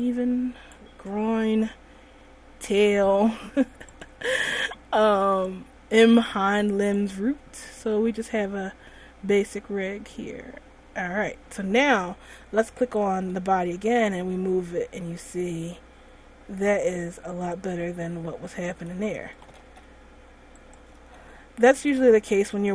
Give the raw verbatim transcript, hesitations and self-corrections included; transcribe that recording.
even groin, tail, um, M hind limbs roots. So we just have a basic rig here. Alright, so now let's click on the body again and we move it, and you see that is a lot better than what was happening there. That's usually the case when you're